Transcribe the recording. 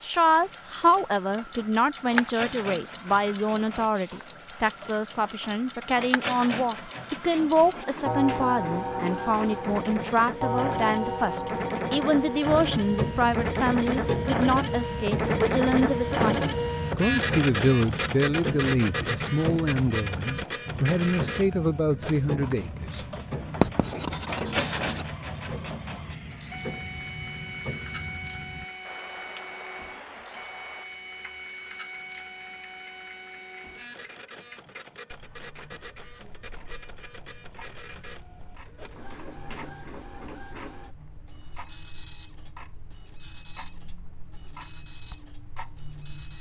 Charles, however, did not venture to race by his own authority, taxes sufficient for carrying on war. He convoked a second parliament and found it more intractable than the first. Even the devotions of private families could not escape the vigilance of his punish. Close to the village there lived a lady, a small landowner, who had an estate of about 300 acres.